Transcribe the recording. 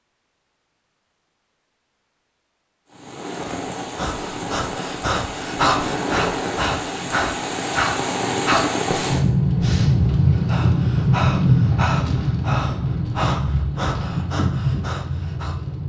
(no speech)